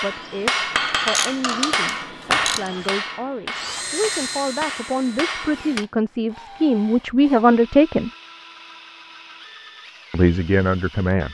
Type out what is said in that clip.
But if, for any reason, such plan goes awry, we can fall back upon this prettily conceived scheme which we have undertaken. Please again under command.